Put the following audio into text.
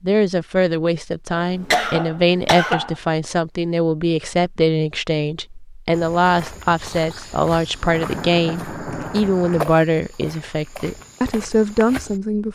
There is a further waste of time and a vain efforts to find something that will be accepted in exchange, and the loss offsets a large part of the gain, even when the barter is effected. Artists who have done something before.